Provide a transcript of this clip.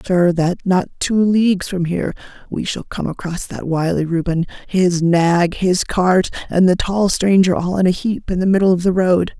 Sure that not 2 leagues from here we shall come across that wily Reuben, his nag, his cart, and the tall stranger all in a heap in the middle of the road.